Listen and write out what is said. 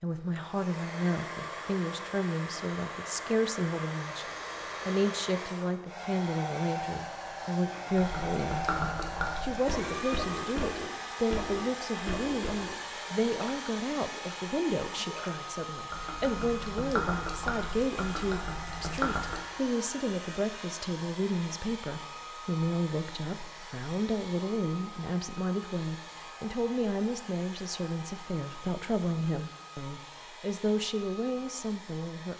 and with my heart in my mouth, with fingers trembling so that I could scarcely hold a match, I made shift to light the candle in the lantern and looked fearfully at her. She wasn't the person to do it. Then the looks of the room, and they all got out of the window, she cried suddenly, and went away by the side gate into the street. He was sitting at the breakfast table reading his paper. He merely looked up, frowned a little in an absent-minded way, and told me I must manage the servant's affairs without troubling him, as though she were weighing something in her